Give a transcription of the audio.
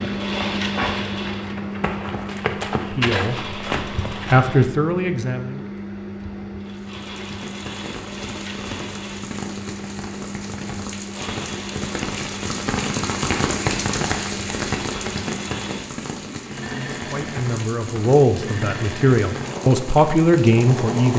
peel. After thoroughly examining quite a number of rolls of that material. Most popular game for either